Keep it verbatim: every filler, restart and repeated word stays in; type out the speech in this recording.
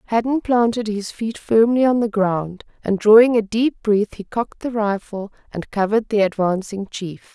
Haddon planted his feet firmly on the ground, and drawing a deep breath, he cocked the rifle and covered the advancing chief.